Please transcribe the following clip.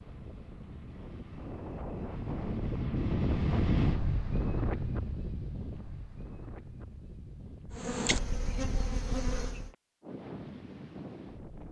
(no speech)